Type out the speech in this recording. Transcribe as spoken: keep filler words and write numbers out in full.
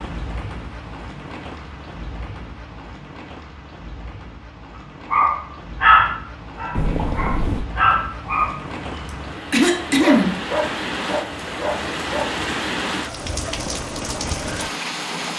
(no speech)